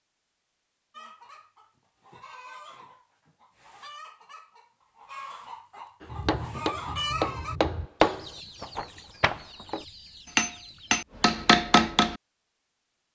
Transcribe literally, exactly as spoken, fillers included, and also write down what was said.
(no speech)